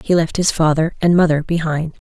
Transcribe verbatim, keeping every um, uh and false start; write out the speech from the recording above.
he left his father and mother behind.